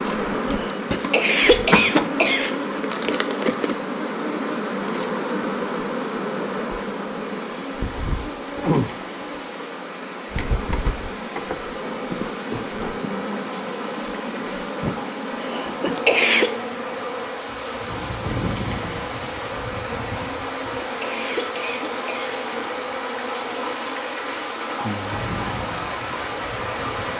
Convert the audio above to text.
(no speech)